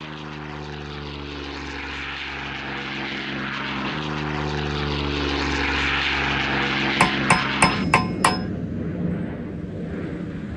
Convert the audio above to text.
(no speech)